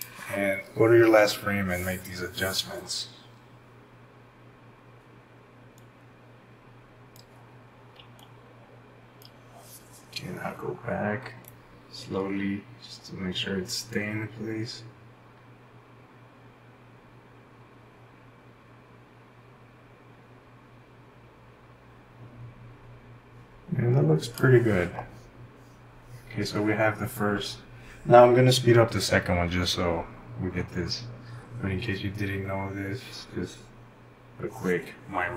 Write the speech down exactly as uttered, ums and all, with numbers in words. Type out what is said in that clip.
and order your last frame and make these adjustments. And I'll go back slowly just to make sure it's staying in place. And that looks pretty good. Okay, so we have the first. Now I'm going to speed up the second one just so we get this. But in case you didn't know this, just a quick mind